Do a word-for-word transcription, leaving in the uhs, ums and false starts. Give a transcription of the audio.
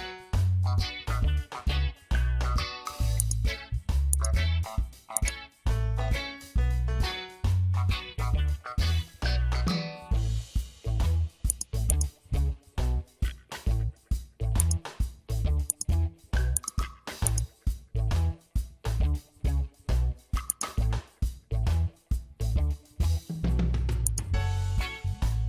(no speech)